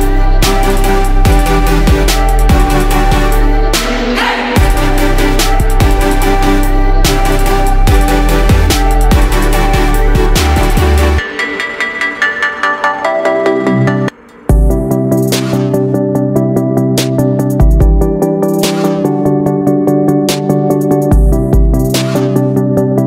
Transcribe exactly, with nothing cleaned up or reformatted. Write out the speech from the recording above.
(no speech)